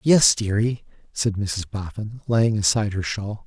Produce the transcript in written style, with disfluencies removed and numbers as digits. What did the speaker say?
"Yes, dearie," said Mrs. Boffin, laying aside her shawl.